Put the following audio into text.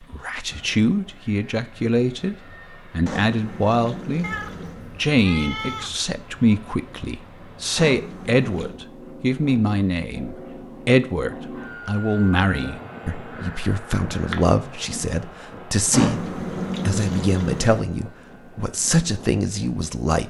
"Gratitude?" he ejaculated, and added wildly, "Jane, accept me quickly. Say, Edward, give me my name. Edward, I will marry you." "You pure fountain of love," she said, "to see, as I began by telling you, what such a thing as you was like.